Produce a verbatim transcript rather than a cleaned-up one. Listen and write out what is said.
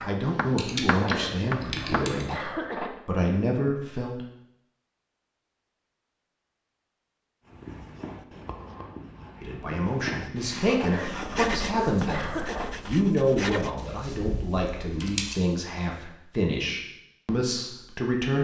I don't know if you will understand me, dearie, but I never felt by emotion. Mistaken? What has happened then? You know well that I don't like to leave things half finished. Promise to return